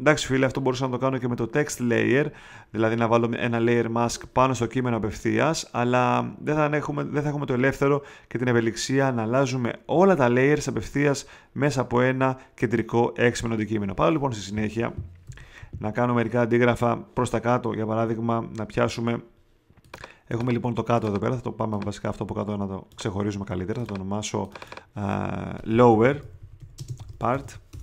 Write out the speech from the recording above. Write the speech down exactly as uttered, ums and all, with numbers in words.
Εντάξει φίλε, αυτό μπορούσα να το κάνω και με το text layer, δηλαδή να βάλω ένα layer mask πάνω στο κείμενο απευθείας, αλλά δεν θα έχουμε, δεν θα έχουμε το ελεύθερο και την ευελιξία να αλλάζουμε όλα τα layers απευθείας μέσα από ένα κεντρικό έξυπνο αντικείμενο. Πάω λοιπόν στη συνέχεια να κάνω μερικά αντίγραφα προς τα κάτω, για παράδειγμα να πιάσουμε, έχουμε λοιπόν το κάτω εδώ πέρα, θα το πάμε βασικά αυτό από κάτω να το ξεχωρίζουμε καλύτερα, θα το ονομάσω uh, lower part.